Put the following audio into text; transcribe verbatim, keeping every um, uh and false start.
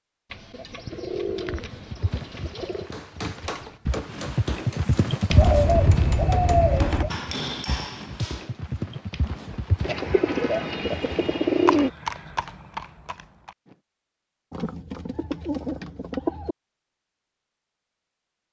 (no speech)